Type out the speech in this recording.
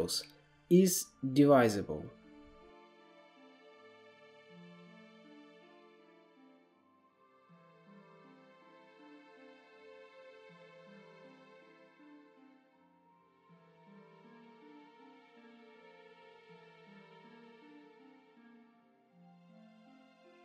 is divisible.